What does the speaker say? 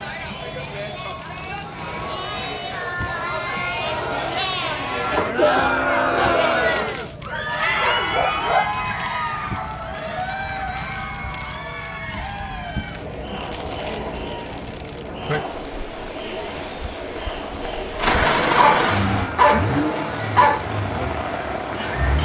Quick.